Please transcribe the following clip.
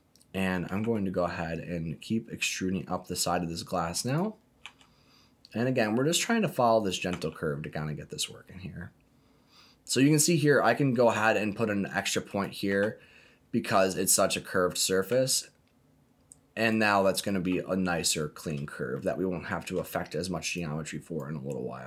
And I'm going to go ahead and keep extruding up the side of this glass now. And again, we're just trying to follow this gentle curve to kind of get this working here. So you can see here, I can go ahead and put an extra point here because it's such a curved surface. And now that's going to be a nicer, clean curve that we won't have to affect as much geometry for in a little while.